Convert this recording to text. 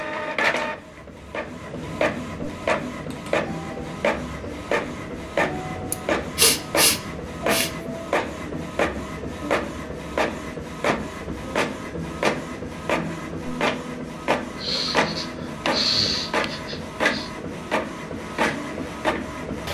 (no speech)